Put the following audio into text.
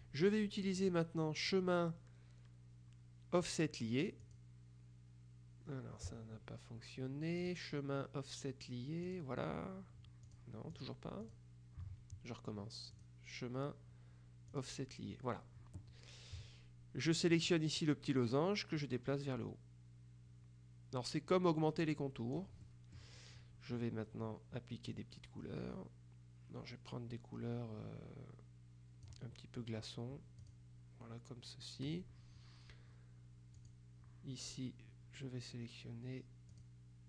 Je vais utiliser maintenant chemin offset lié. Alors ça n'a pas fonctionné. Chemin offset lié, voilà. Non, toujours pas. Je recommence. Chemin offset lié, voilà. Je sélectionne ici le petit losange que je déplace vers le haut. Alors c'est comme augmenter les contours. Je vais maintenant appliquer des petites couleurs. Non, je vais prendre des couleurs un petit peu glaçons. Voilà, comme ceci. Ici, je vais sélectionner